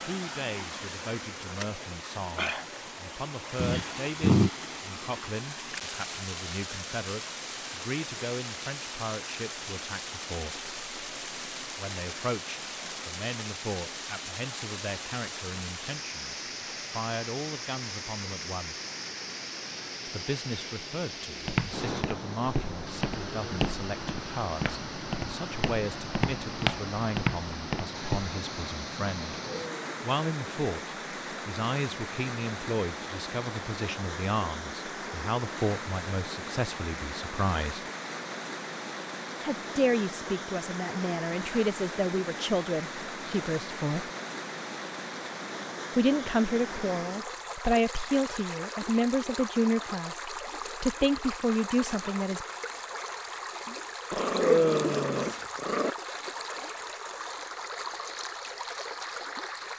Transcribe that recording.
2 days were devoted to mirth and song, and upon the 3rd, David and Cochrane, the captain of the new Confederate, agreed to go in the French pirate ship to attack the fort. When they approached, the men in the fort, apprehensive of their character and intentions, fired all the guns upon them at once. The business referred to consisted of the marking of several dozen selected cards, in such a way as to commit of his relying upon them as upon his bosom friend. While in the fort, his eyes were keenly employed to discover the position of the arms, and how the fort might most successfully be surprised. "How dare you speak to us in that manner, and treat us as though we were children?" she burst forth. "We didn't come here to quarrel, but I appeal to you, as members of the junior class, to think before you do something that is..."